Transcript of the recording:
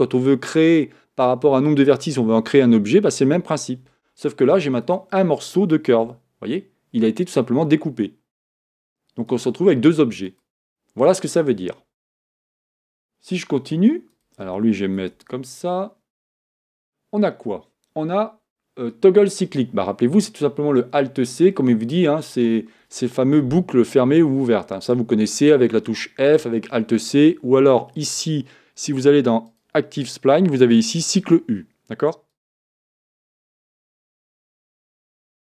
Quand on veut créer par rapport à un nombre de vertices, on veut en créer un objet, c'est le même principe. Sauf que là, j'ai maintenant un morceau de curve. Vous voyez, il a été tout simplement découpé. Donc on se retrouve avec 2 objets. Voilà ce que ça veut dire. Si je continue, alors lui, je vais mettre comme ça. On a quoi? On a toggle cyclique. Rappelez-vous, c'est tout simplement le Alt-C, comme il vous dit, c'est ces fameux boucles fermées ou ouvertes. Ça, vous connaissez avec la touche F, avec Alt-C, ou alors ici, si vous allez dans Active Spline, vous avez ici cycle U. D'accord?